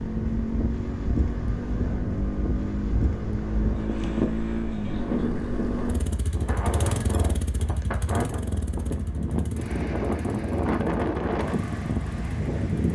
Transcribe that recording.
(no speech)